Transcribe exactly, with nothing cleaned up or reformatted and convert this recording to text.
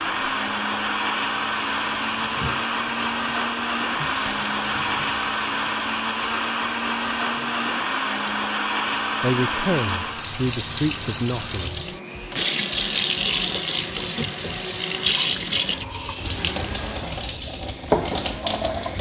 They returned through the streets of Nottingham.